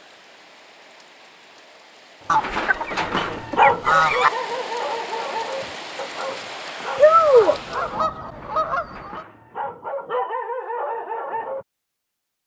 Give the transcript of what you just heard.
(no speech)